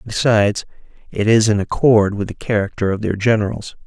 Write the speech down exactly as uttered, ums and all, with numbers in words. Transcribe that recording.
Besides, it is in accord with the character of their generals.